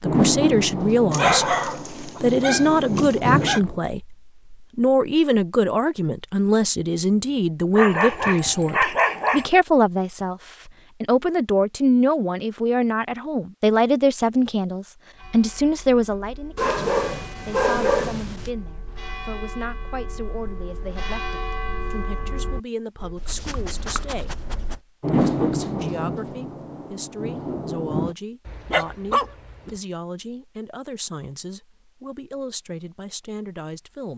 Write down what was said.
The Crusaders should realize that it is not a good action play, nor even a good argument, unless it is indeed the winged victory sort. Be careful of thyself, and open the door to no one if we are not at home. They lighted their 7 candles, and as soon as there was a light in the kitchen, they saw that someone had been there, for it was not quite so orderly as they had left it. Some pictures will be in the public schools to stay. Textbooks in geography, history, zoology, botany, physiology, and other sciences will be illustrated by standardized film.